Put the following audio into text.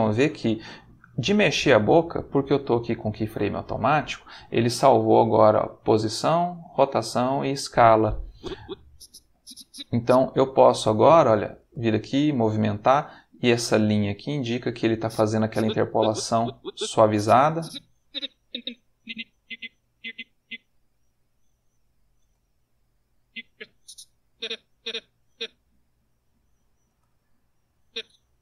Vamos ver que de mexer a boca, porque eu estou aqui com o keyframe automático, ele salvou agora posição, rotação e escala. Então eu posso agora, olha, vir aqui, movimentar, e essa linha aqui indica que ele está fazendo aquela interpolação suavizada.